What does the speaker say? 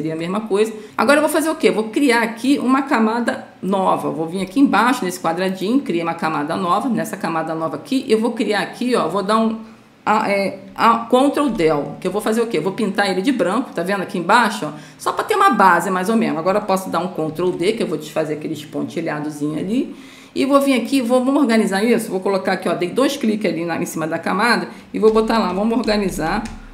seria a mesma coisa. Agora eu vou fazer o quê? Eu vou criar aqui uma camada nova. Vou vir aqui embaixo nesse quadradinho, criei uma camada nova. Nessa camada nova aqui, eu vou criar aqui, ó, vou dar um Ctrl Del, que eu vou fazer o quê? Eu vou pintar ele de branco, tá vendo aqui embaixo, ó, só para ter uma base mais ou menos. Agora eu posso dar um Ctrl D, que eu vou desfazer aqueles pontilhadozinhos ali. E vou vir aqui, vamos organizar isso. Vou colocar aqui, ó, dei 2 cliques ali em cima da camada e vou botar lá, vamos organizar